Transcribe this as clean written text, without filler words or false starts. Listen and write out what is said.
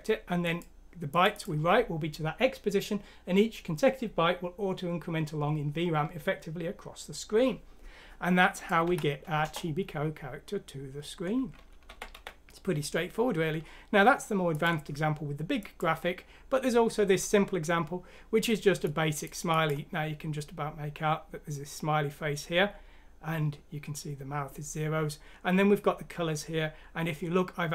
it, and then the bytes we write will be to that X position, and each consecutive byte will auto-increment along in VRAM effectively across the screen. And that's how we get our Chibi-Ko character to the screen. It's pretty straightforward, really. Now, that's the more advanced example with the big graphic, but there's also this simple example, which is just a basic smiley. Now, you can just about make out that there's this smiley face here, and you can see the mouth is zeros. And then we've got the colors here, and if you look, I've